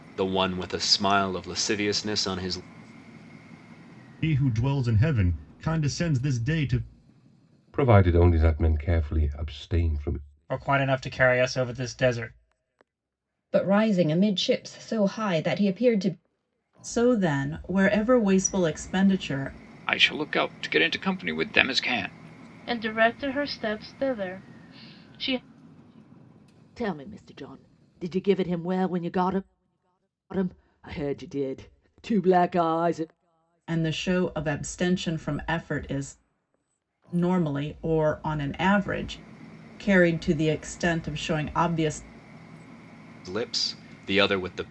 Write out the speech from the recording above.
the one with a smile of lasciviousness on his... He who dwells in heaven condescends this day to... Provided only that men carefully abstain from it. Or quite enough to carry us over this desert. But rising amidships so high that he appeared to... So then, wherever wasteful expenditure... I shall look out to get into company with them as can. And directed her steps thither. She... Tell me, Mr. John, did you give it him well when you got him? I heard you did. 2 black eyes. And the show of abstention from effort is normally, or on an average, carried to the extent of showing obvious lips, the other with the